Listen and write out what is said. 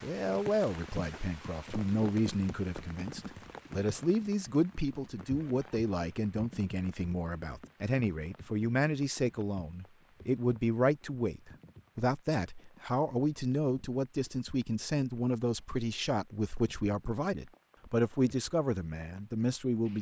"Well, well," replied Pencroft, whom no reasoning could have convinced, "let us leave these good people to do what they like, and don't think anything more about them. At any rate, for humanity's sake alone, it would be right to wait. Without that, how are we to know to what distance we can send one of those pretty shot with which we are provided? But if we discover the man, the mystery will be